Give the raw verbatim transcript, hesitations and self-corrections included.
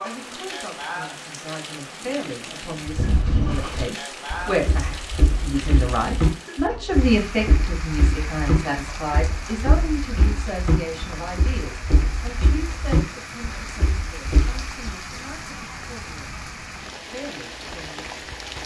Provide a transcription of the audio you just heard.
I would congratulate fairly upon this particular case, where perhaps he is in the right. Much of the effect of music, I am satisfied, is owing to the association of ideas, and few states that come to see fairly